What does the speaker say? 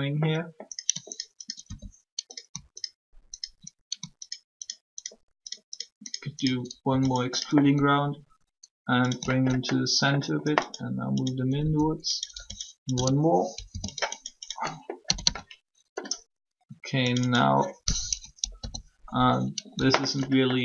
here. Could do one more extruding round and bring them to the center of it, and now move them inwards. And one more. Okay, now this isn't really